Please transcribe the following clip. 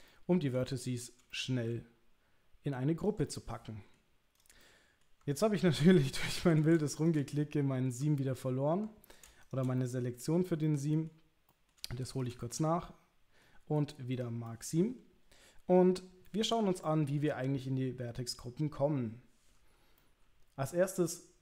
um die Vertices schnell in eine Gruppe zu packen. Jetzt habe ich natürlich durch mein wildes Rumgeklicke meinen Seam wieder verloren oder meine Selektion für den Seam. Das hole ich kurz nach und wieder Mark Seam. Und wir schauen uns an, wie wir eigentlich in die Vertex-Gruppen kommen. Als erstes